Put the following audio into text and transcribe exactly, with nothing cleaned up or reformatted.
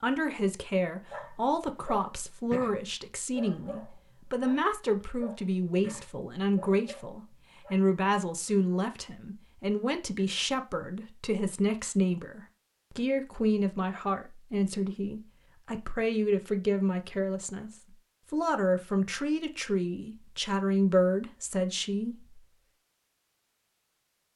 Under his care, all the crops flourished exceedingly, but the master proved to be wasteful and ungrateful, and Rubezahl soon left him and went to be shepherd to his next neighbor. "Dear queen of my heart," answered he, "I pray you to forgive my carelessness." "Flutter from tree to tree, chattering bird," said she.